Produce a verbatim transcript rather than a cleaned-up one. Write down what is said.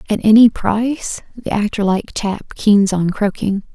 At any price? The actor-like chap keens on croaking.